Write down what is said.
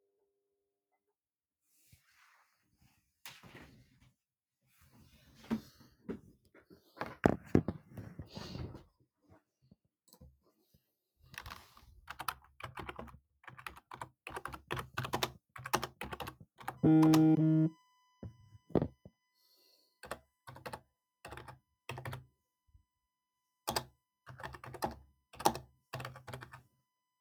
(no speech)